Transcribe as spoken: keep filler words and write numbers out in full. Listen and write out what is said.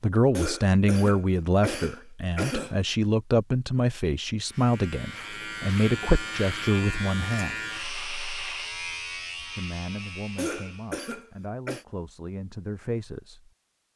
The girl was standing where we had left her, and as she looked up into my face, she smiled again and made a quick gesture with one hand. The man and the woman came up, and I looked closely into their faces.